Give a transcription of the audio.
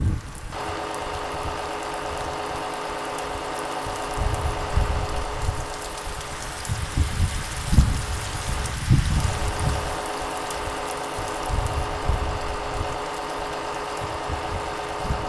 (no speech)